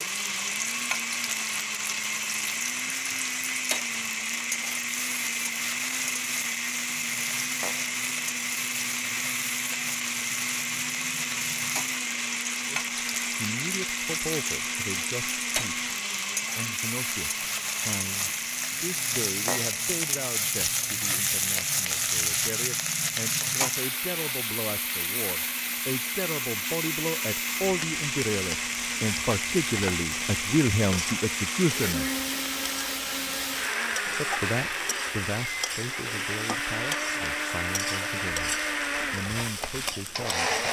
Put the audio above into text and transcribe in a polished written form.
Immediate proposal of a just peace, and Pinocchio, this day we have paid our debt to the international proletariat, and it was a terrible blow at the war, a terrible body blow at all the imperialists, and particularly at Wilhelm the Executioner. But for that, the vast spaces of the old palace were silent as the grave. The man takes his shot